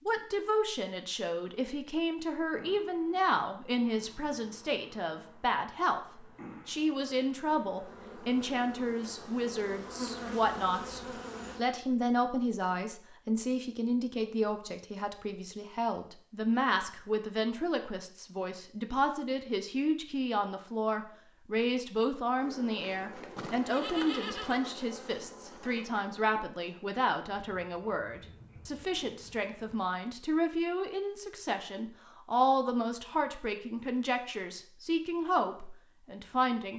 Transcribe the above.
What devotion it showed if he came to her even now in his present state of bad health. She was in trouble. Enchanters, wizards, what-nots. Let him then open his eyes and see if he can indicate the object he had previously held. The mask with the ventriloquist's voice deposited his huge key on the floor, raised both arms in the air, and opened and clenched his fists 3 times rapidly without uttering a word. Sufficient strength of mind to review in succession all the most heartbreaking conjectures, seeking hope, and finding